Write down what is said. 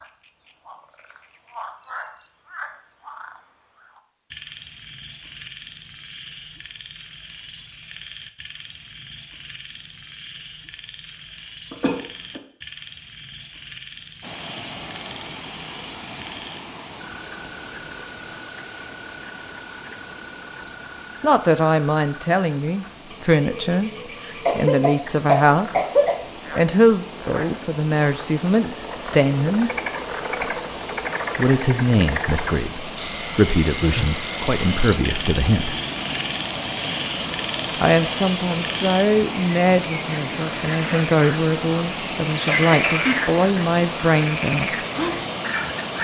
Not that I mind telling you. Furniture, and the lease of a house, and his bill for the marriage settlement. Damn him. What is his name, Miss Greeb? Repeated Lucian, quite impervious to the hint. I am sometimes so mad with myself when I think over it all that I should like to blow my brains out.